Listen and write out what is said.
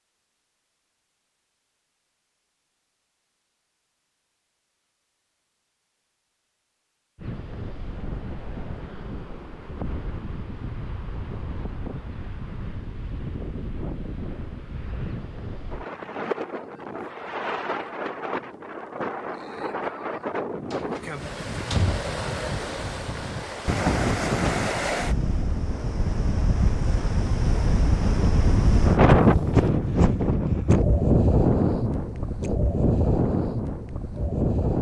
(no speech)